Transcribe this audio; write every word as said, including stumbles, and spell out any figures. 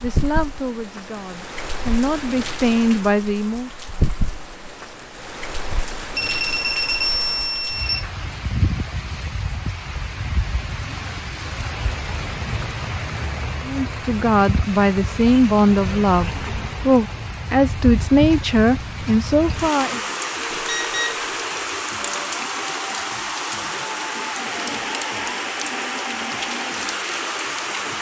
This love towards God will not be stained by the emotions. To God by the same bond of love, for as to its nature, in so far